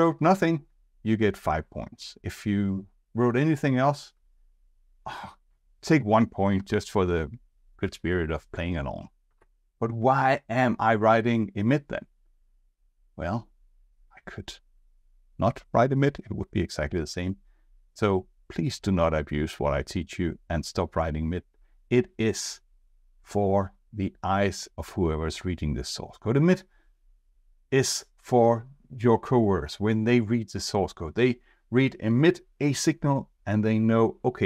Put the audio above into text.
wrote nothing, you get 5 points. If you wrote anything else, take 1 point just for the good spirit of playing along. But why am I writing emit then? Well, I could not write emit. It would be exactly the same. So please do not abuse what I teach you and stop writing emit. It is for the eyes of whoever is reading this source code. Emit is for your coworkers. When they read the source code, they read emit a signal and they know, okay,